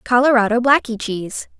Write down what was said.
Colorado Blackie cheese.